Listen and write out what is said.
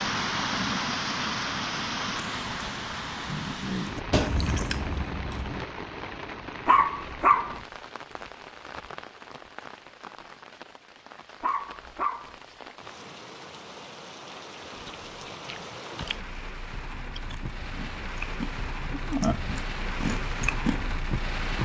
(no speech)